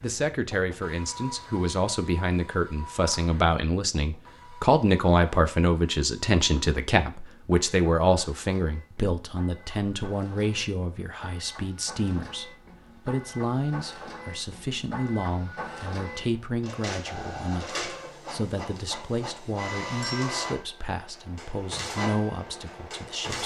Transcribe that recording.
The secretary, for instance, who was also behind the curtain, fussing about and listening, called Nikolai Parfenovich's attention to the cap, which they were also fingering. Built on the 10-to-1 ratio of your high-speed steamers, but its lines are sufficiently long and they're tapering gradually enough so that the displaced water easily slips past and poses no obstacle to the ship's